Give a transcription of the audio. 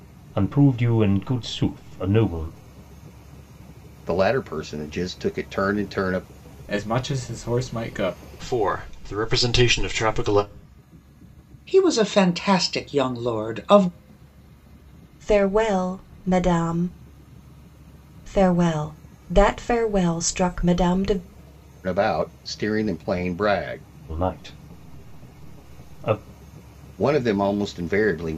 and proved you in good sooth a noble. The latter personages took it turn and turn up as much as his horse might go. 4. The representation of tropical... He was a fantastic young lord of... Farewell, madame. Farewell. That farewell struck Madame de... about, steering and playing brag. Night. One of them almost invariably